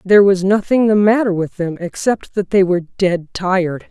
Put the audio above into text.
There was nothing the matter with them except that they were dead tired.